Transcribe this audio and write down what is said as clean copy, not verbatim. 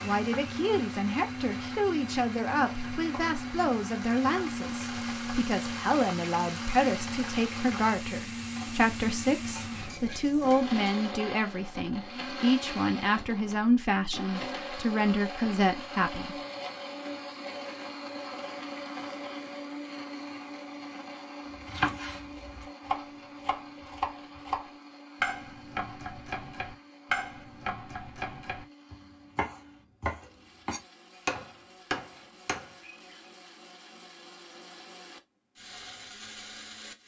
Why did Achilles and Hector kill each other up with vast blows of their lances? Because Helen allowed Paris to take her garter. Chapter 6. The two old men do everything, each one after his own fashion, to render Cosette happy.